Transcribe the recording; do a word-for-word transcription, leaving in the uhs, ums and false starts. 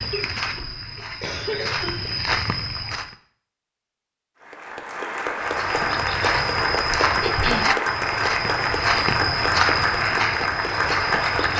(no speech)